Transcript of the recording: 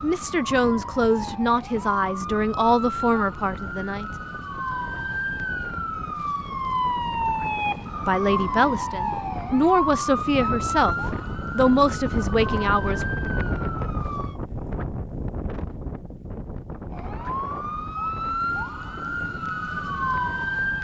Mr. Jones closed not his eyes during all the former part of the night. By Lady Bellaston, nor was Sophia herself, though most of his waking hours